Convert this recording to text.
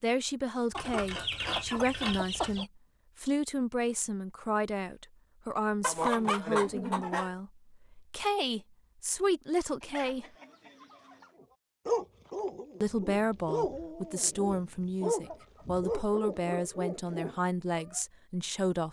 There she beheld Kay. She recognized him, flew to embrace him and cried out, her arms firmly holding him the while. "Kay! Sweet little Kay!" Little bear ball with the storm for music, while the polar bears went on their hind legs and showed off